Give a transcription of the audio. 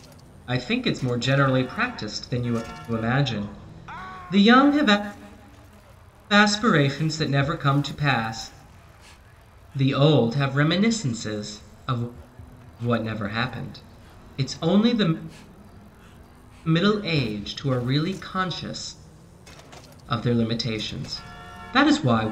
I think it's more generally practiced than you imagine. The young have aspirations that never come to pass. The old have reminiscences of what never happened. It's only the middle-aged who are really conscious of their limitations. That is why